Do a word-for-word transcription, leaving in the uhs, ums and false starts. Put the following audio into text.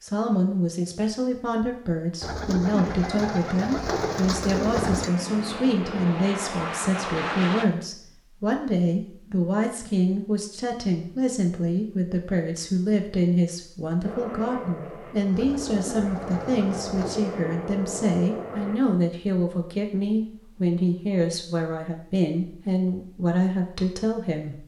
Solomon was especially fond of birds who loved to talk with him, because their voices were so sweet and they spoke such beautiful words. One day, the wise king was chatting pleasantly with the birds who lived in his wonderful garden. And these are some of the things which he heard them say. I know that he will forgive me when he hears where I have been and what I have to tell him.